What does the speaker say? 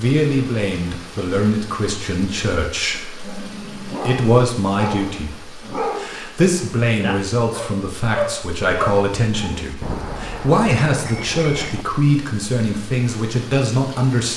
severely blamed the learned Christian Church. It was my duty. This blame results from the facts which I call attention to. Why has the Church decreed concerning things which it does not understand?